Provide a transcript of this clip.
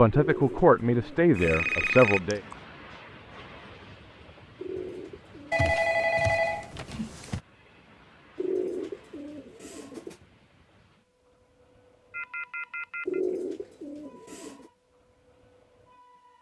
Pontifical Court made a stay there of several days.